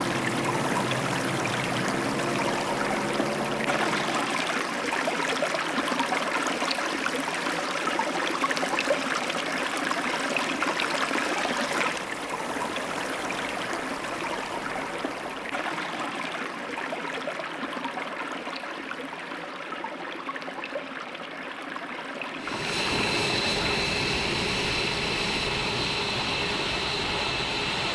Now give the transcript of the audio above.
(no speech)